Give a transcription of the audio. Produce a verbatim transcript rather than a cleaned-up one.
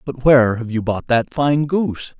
But where have you bought that fine goose?"